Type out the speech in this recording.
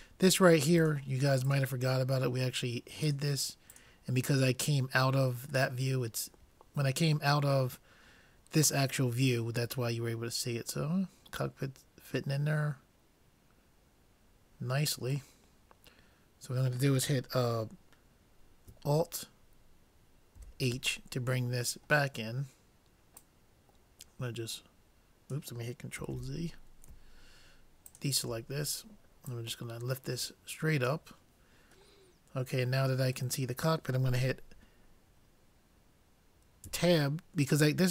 This right here, you guys might have forgot about it. We actually hid this, and because I came out of that view, when I came out of this actual view, that's why you were able to see it. So cockpit fitting in there nicely. So what I'm going to do is hit Alt H to bring this back in. I'm going to just, oops, let me hit Control Z. Deselect this. And we're just going to lift this straight up. Okay, now that I can see the cockpit, I'm going to hit Tab, because this